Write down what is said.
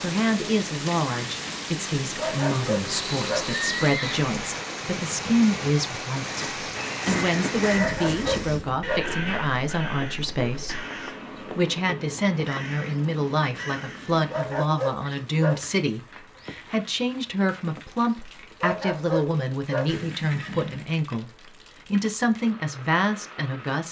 Her hand is large. It's these modern sports that spread the joints, but the skin is white. And when's the wedding to be? She broke off, fixing her eyes on Archer's face, which had descended on her in middle life like a flood of lava on a doomed city, had changed her from a plump, active little woman with a neatly turned foot and ankle into something as vast and august